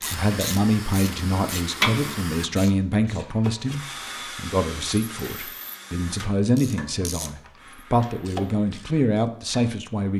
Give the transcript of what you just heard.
He had that money paid to Knightley's credit from the Australian bank I promised him, and got a receipt for it. Didn't suppose anything, said I, but that we were going to clear out the safest way we